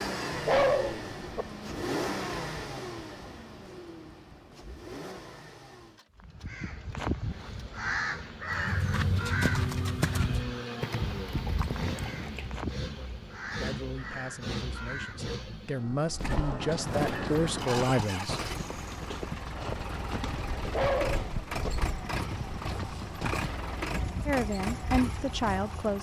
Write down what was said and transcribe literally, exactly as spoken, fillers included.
Gradually passing hallucinations. There must be just that horse or librams. Caravan and the child close